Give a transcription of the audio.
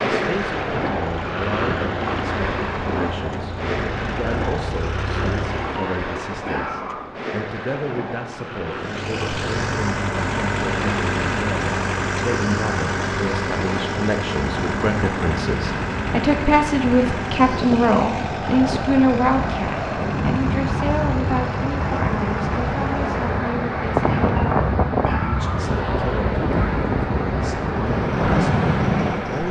stays around and small populations. They are also source of foreign assistance, and together with that support, they will strengthen their endeavor to establish connections with Brecon princes. I took passage with Captain Rowe in the schooner Wildcat, and after a sail of about 24 hours, I found myself near the place I had. We reached St. Kilda,